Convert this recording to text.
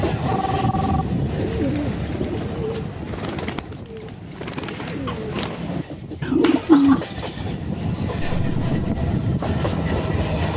(no speech)